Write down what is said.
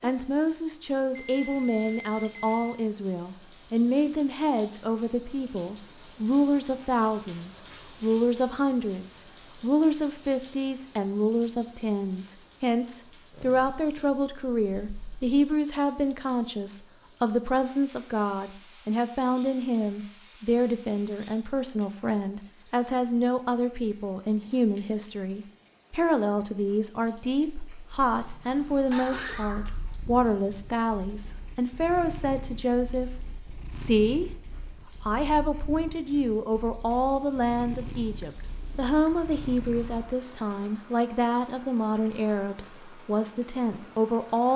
And Moses chose able men out of all Israel, and made them heads over the people, rulers of thousands, rulers of hundreds, rulers of 50s, and rulers of 10s. Hence, throughout their troubled career, the Hebrews have been conscious of the presence of God, and have found in Him their defender and personal friend, as has no other people in human history. Parallel to these are deep, hot, and for the most part waterless valleys. And Pharaoh said to Joseph, "See, I have appointed you over all the land of Egypt." The home of the Hebrews at this time, like that of the modern Arabs, was the tent. Over all